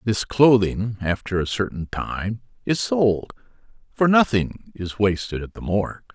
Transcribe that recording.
This clothing, after a certain time, is sold, for nothing is wasted at the morgue.